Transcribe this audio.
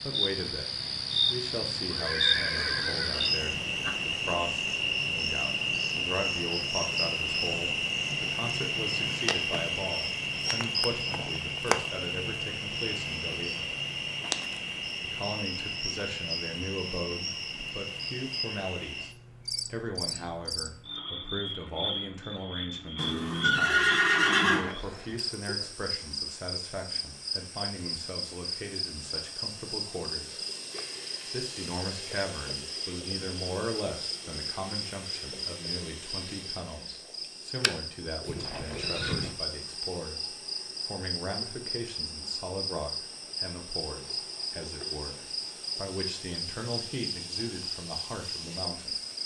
What weight is it? We shall see how his hand is cold out there. The frost moved out. The rug the old popped out of his hole. The concert was succeeded by a ball, unquestionably the first that had ever taken place in Joliet. The colony took possession of their new abode, but few formalities. Everyone, however, approved of all the internal arrangements of the house. They were profuse in their expressions of satisfaction at finding themselves located in such comfortable quarters. This enormous cavern was neither more or less than a common junction of nearly 20 tunnels, similar to that which had been traversed by the explorers, forming ramifications in solid rock and the pores, as it were, by which the internal heat exuded from the heart of the mountain.